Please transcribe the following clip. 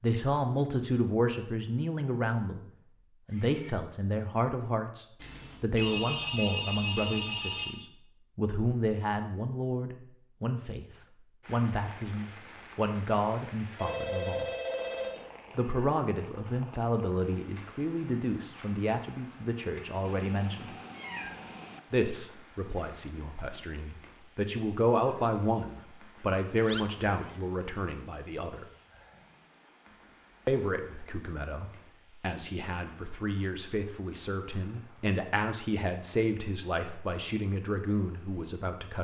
They saw a multitude of worshippers kneeling around them, and they felt in their heart of hearts that they were once more among brothers and sisters, with whom they had one Lord, one faith, one baptism, one God and Father of all. The prerogative of infallibility is clearly deduced from the attributes of the Church already mentioned. "This," replied Signor Pastrini, "that you will go out by one, but I very much doubt your returning by the other." Favorite with Cucumetto, as he had for 3 years faithfully served him, and as he had saved his life by shooting a dragoon who was about to cut